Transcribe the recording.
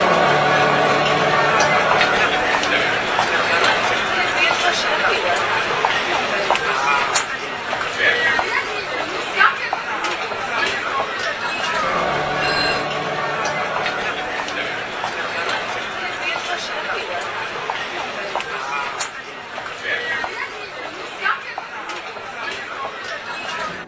(no speech)